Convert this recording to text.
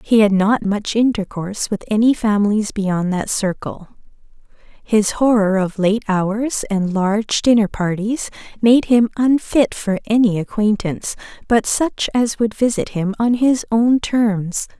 He had not much intercourse with any families beyond that circle. His horror of late hours and large dinner parties made him unfit for any acquaintance but such as would visit him on his own terms,